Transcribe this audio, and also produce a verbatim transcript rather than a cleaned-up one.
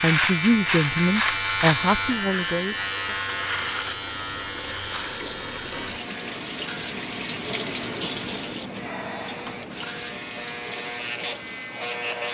And to you, gentlemen, a happy holiday.